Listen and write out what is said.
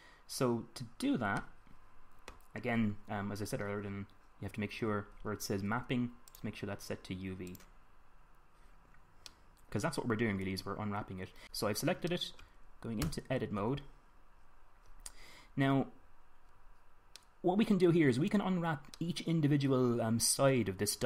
So to do that, again, as I said earlier, then you have to make sure where it says mapping, just make sure that's set to UV. Because that's what we're doing really, is we're unwrapping it. So I've selected it, going into edit mode. Now, what we can do here is we can unwrap each individual side of this